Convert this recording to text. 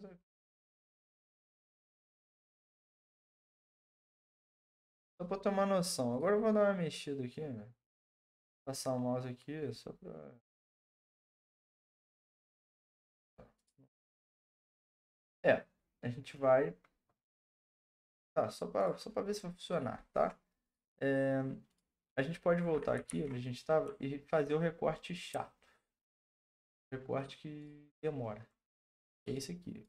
Só pra tomar noção. Agora eu vou dar uma mexida aqui, né? Passar o mouse aqui só pra... a gente vai... Tá, só pra ver se vai funcionar, tá? A gente pode voltar aqui onde a gente estava e fazer o recorte chato. Recorte que demora. É esse aqui.